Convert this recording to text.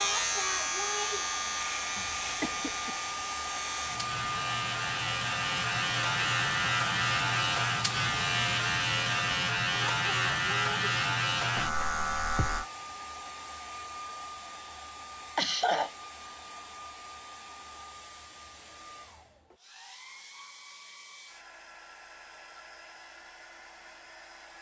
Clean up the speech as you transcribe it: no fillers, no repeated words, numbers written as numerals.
That way. Not that way.